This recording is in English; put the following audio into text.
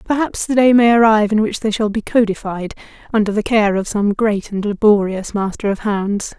Perhaps the day may arrive in which they shall be codified, under the care of some great and laborious master of hounds,